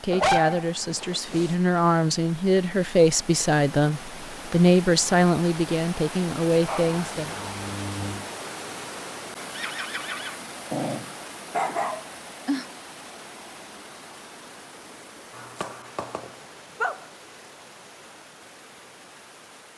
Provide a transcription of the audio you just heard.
Kate gathered her sister's feet in her arms and hid her face beside them. The neighbors silently began taking away things that...